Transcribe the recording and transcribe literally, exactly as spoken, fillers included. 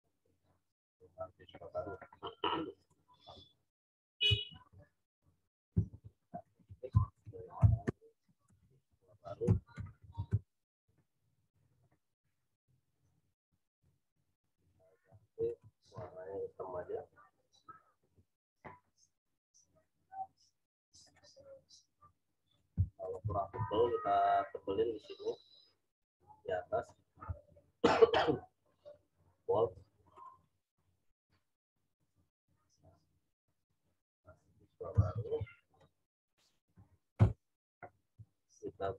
Hitam aja. Kalau kurang tebal kita tebelin di sini di atas. Bolt. Baru kita